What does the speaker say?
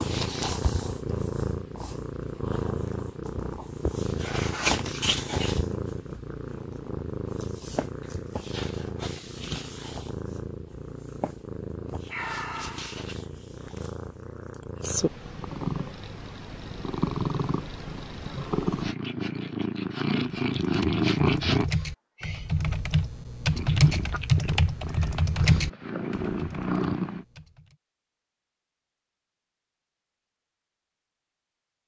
(no speech)